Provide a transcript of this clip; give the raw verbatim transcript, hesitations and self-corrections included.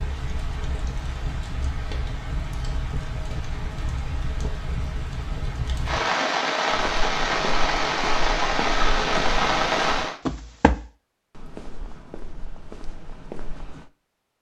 (no speech)